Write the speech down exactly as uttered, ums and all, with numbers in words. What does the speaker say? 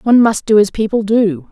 One must do as people do.